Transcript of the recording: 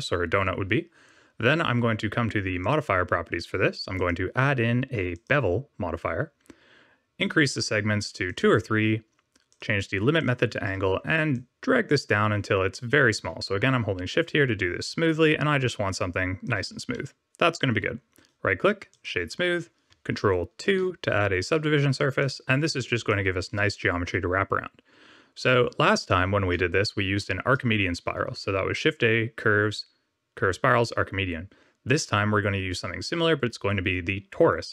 or a donut would be. Then I'm going to come to the modifier properties for this. I'm going to add in a bevel modifier, increase the segments to 2 or 3, change the limit method to angle, and drag this down until it's very small. So again, I'm holding shift here to do this smoothly, and I just want something nice and smooth. That's going to be good. Right click, shade smooth, Control 2 to add a subdivision surface, and this is just going to give us nice geometry to wrap around. So last time when we did this, we used an Archimedean spiral. So that was Shift A, curves, curve spirals, Archimedean. This time we're going to use something similar, but it's going to be the torus